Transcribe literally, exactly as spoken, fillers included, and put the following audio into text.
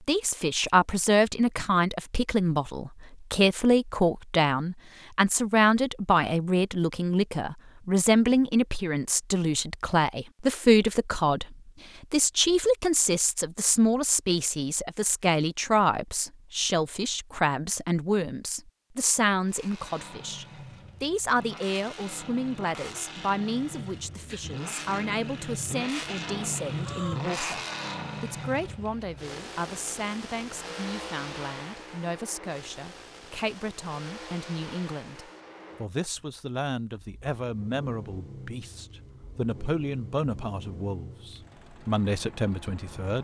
These fish are preserved in a kind of pickling bottle, carefully corked down and surrounded by a red-looking liquor, resembling in appearance diluted clay. The food of the cod. This chiefly consists of the smaller species of the scaly tribes, shellfish, crabs and worms. The sounds in codfish. These are the air or swimming bladders by means of which the fishes are enabled to ascend or descend in the water. Its great rendezvous are the sandbanks of Newfoundland, Nova Scotia, Cape Breton and New England. For this was the land of the ever-memorable beast, the Napoleon Bonaparte of wolves. Monday, September twenty-third,